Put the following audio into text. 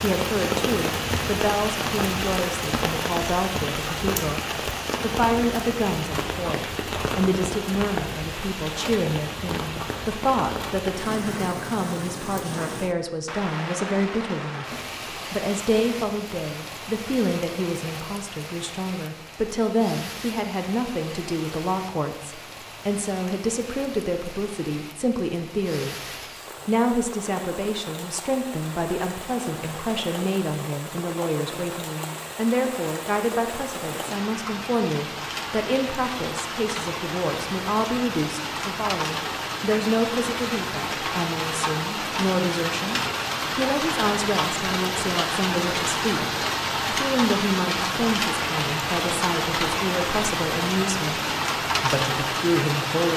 He had heard, too, the bells pealing joyously from the hall belfry of the cathedral, the firing of the guns at the fort, and the distant murmur of the people cheering their king. The thought that the time had now come when his part in her affairs was done was a very bitter one. But as day followed day, the feeling that he was an impostor grew stronger. But till then, he had had nothing to do with the law courts, and so had disapproved of their publicity simply in theory. Now his disapprobation was strengthened by the unpleasant impression made on him in the lawyer's waiting room, and therefore, guided by precedents, I must inform you that in practice, cases of divorce may all be reduced to the following. There's no physical defect, I may assume, nor desertion. He let his eyes rest on Alexey Alexandrovitch's feet, feeling that he might offend his client by the sight of his irrepressible amusement. But to procure him full